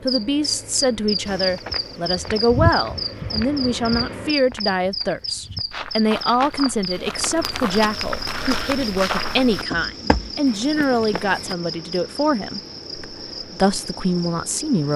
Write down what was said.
So the beasts said to each other, "Let us dig a well, and then we shall not fear to die of thirst." And they all consented except the jackal, who hated work of any kind, and generally got somebody to do it for him. "Thus the queen will not see me